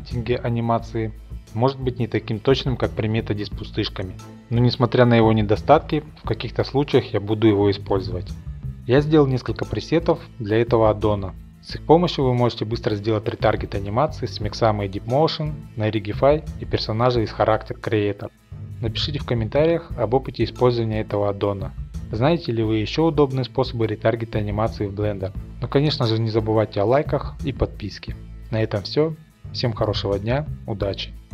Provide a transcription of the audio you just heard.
сеттинге анимации может быть не таким точным, как при методе с пустышками, но несмотря на его недостатки, в каких-то случаях я буду его использовать. Я сделал несколько пресетов для этого аддона. С их помощью вы можете быстро сделать ретаргет анимации с миксами Deep Motion, Narigify и персонажей из Character Creator. Напишите в комментариях об опыте использования этого аддона. Знаете ли вы еще удобные способы ретаргета анимации в Blender? Но конечно же не забывайте о лайках и подписке. На этом все. Всем хорошего дня, удачи!